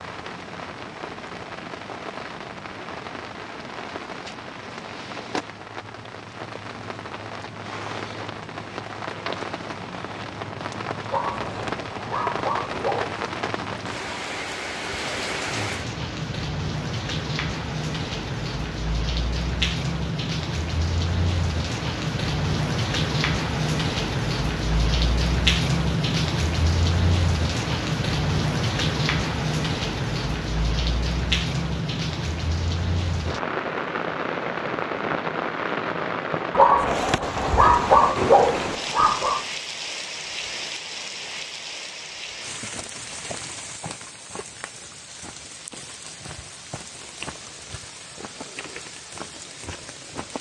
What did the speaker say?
(no speech)